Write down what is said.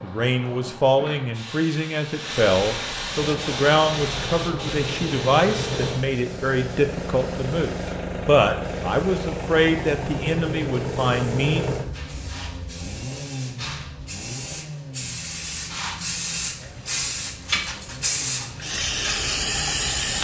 The rain was falling and freezing as it fell, so that the ground was covered with a sheet of ice that made it very difficult to move. But I was afraid that the enemy would find me.